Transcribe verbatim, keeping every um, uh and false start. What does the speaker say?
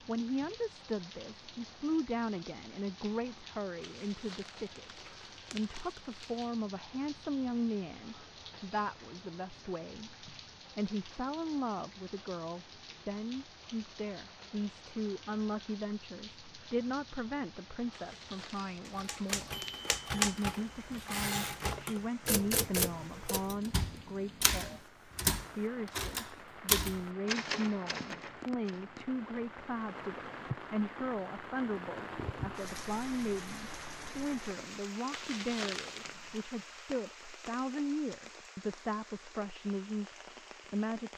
When he understood this, he flew down again in a great hurry into the thicket, and took the form of a handsome young man. That was the best way. And he fell in love with a girl. Then and there, these two unlucky ventures did not prevent the princess from trying once more. These magnificent times, she went to meet the gnome upon great hill. Furiously, the enraged gnome fling two great clouds together and hurl a thunderbolt after the flying maiden, splintering the rocky barriers which had stood a thousand years. The sap was fresh in his roots. The magic